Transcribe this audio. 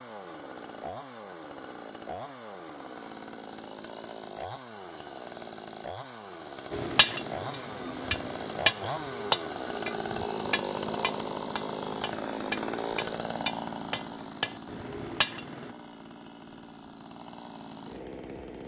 (no speech)